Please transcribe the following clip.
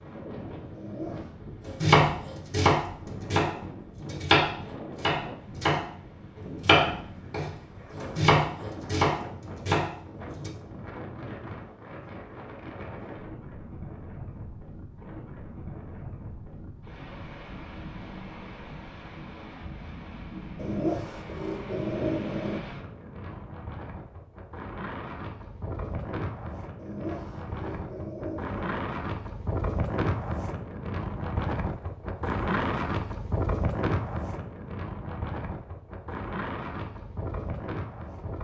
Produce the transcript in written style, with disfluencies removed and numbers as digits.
(no speech)